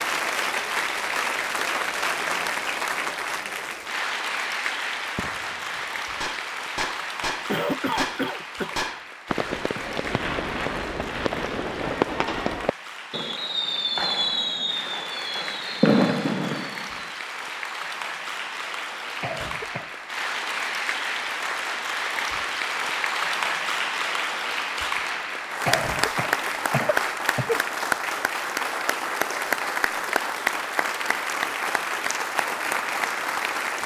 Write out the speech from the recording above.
(no speech)